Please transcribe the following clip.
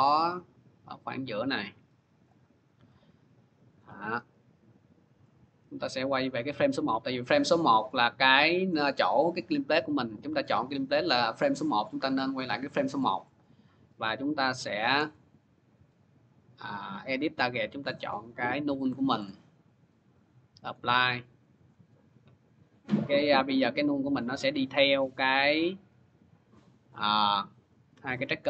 ở khoảng giữa này. Đó. Chúng ta sẽ quay về cái frame số 1. Tại vì frame số 1 là cái chỗ cái clean plate của mình. Chúng ta chọn clean plate là frame số 1. Chúng ta nên quay lại cái frame số 1. Và chúng ta sẽ edit target. Chúng ta chọn cái null của mình, apply. Bây giờ cái null của mình nó sẽ đi theo cái hai cái tracker